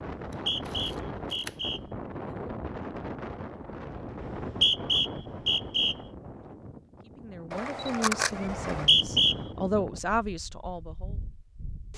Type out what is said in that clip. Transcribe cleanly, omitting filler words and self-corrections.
Keeping their wonderful news to themselves, although it was obvious to all behold.